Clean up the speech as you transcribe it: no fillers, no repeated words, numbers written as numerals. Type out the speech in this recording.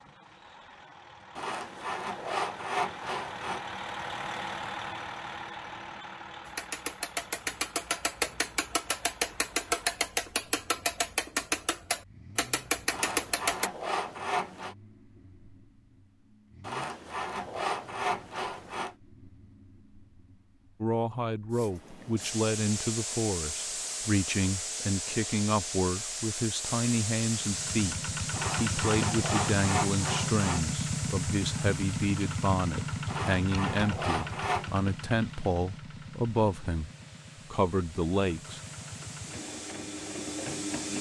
Rawhide rope which led into the forest. Reaching and kicking upward with his tiny hands and feet, he played with the dangling strings of his heavy beaded bonnet, hanging empty on a tent pole above him, covered the lakes